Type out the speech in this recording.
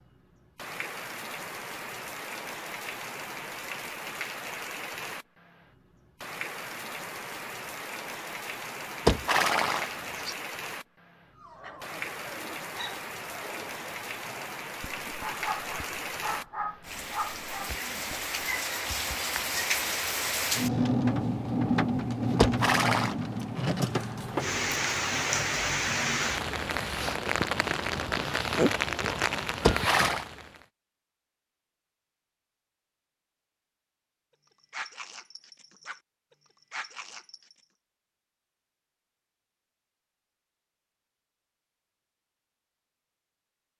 (no speech)